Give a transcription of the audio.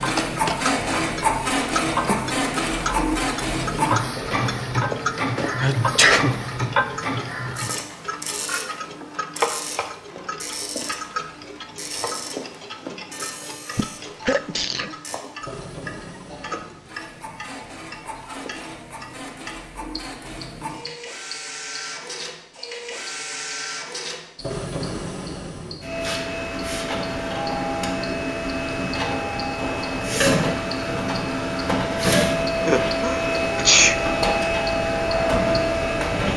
(no speech)